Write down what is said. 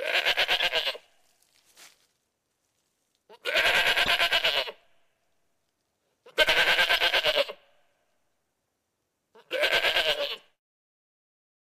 (no speech)